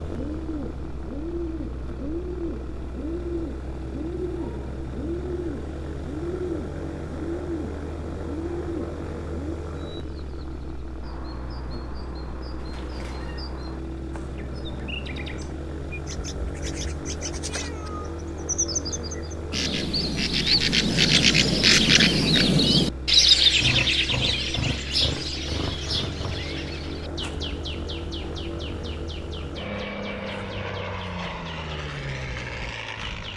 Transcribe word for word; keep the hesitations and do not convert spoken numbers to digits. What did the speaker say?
(no speech)